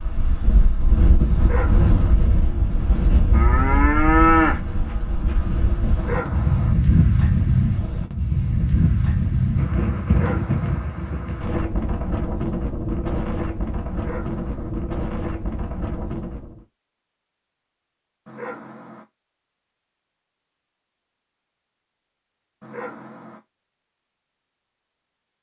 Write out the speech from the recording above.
(no speech)